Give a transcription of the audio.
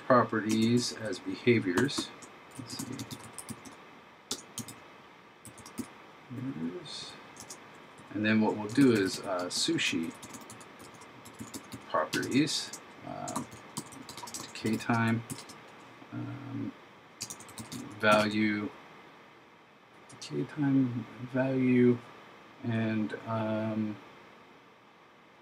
properties as behaviors. Let's see. And then what we'll do is sushi properties, decay time, value, decay time, value, and